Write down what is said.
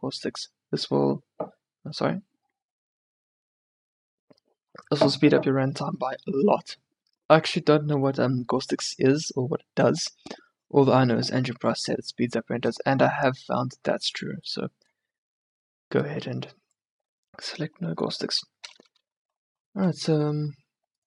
6. This will speed up your runtime by a lot. I actually don't know what Caustic is or what it does. All I know is Andrew Price said it speeds up renders, and I have found that's true. So go ahead and select no Caustic. Alright, so